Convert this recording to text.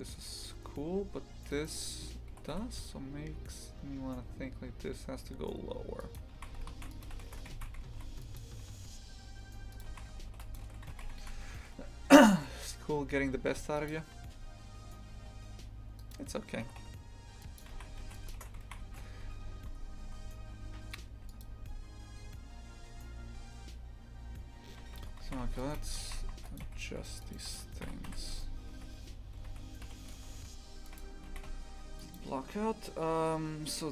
This is cool, but this does makes me want to think like this has to go lower. It's cool getting the best out of you. It's okay. So okay, let's adjust these things. Block out. So